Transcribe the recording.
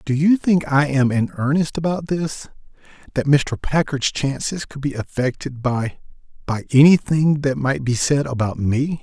Do you think I am in earnest about this? That Mr. Packard's chances could be affected by anything that might be said about me?